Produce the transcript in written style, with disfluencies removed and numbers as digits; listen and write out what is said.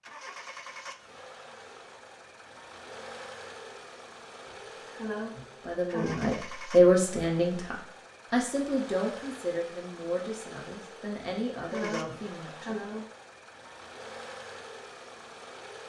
Hello? By the moonlight, they were standing tall. I simply don't consider him more dishonest than any other wealthy merchant. Hello?